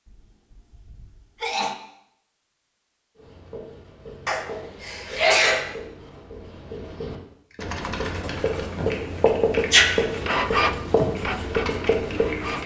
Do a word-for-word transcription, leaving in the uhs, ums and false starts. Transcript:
(no speech)